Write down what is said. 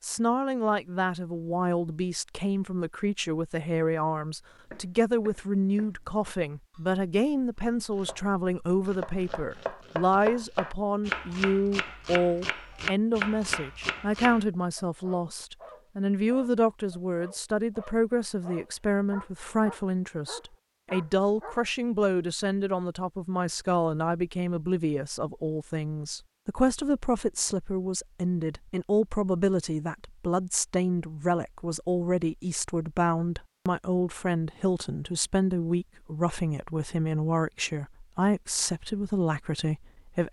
Snarling like that of a wild beast came from the creature with the hairy arms, together with renewed coughing. But again the pencil was traveling over the paper. Lies upon you all. End of message. I counted myself lost, and in view of the doctor's words, studied the progress of the experiment with frightful interest. A dull, crushing blow descended on the top of my skull, and I became oblivious of all things. The quest of the prophet's slipper was ended. In all probability that blood-stained relic was already eastward bound. My old friend Hilton to spend a week roughing it with him in Warwickshire. I accepted with alacrity. If